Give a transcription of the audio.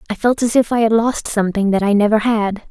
I felt as if I had lost something that I never had.